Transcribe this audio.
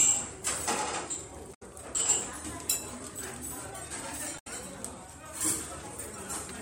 (no speech)